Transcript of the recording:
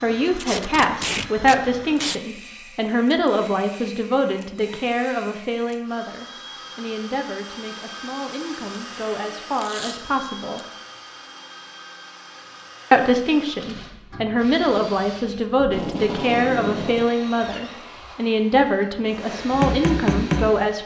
Her youth had passed without distinction, and her middle of life was devoted to the care of a failing mother, and the endeavour to make a small income go as far as possible.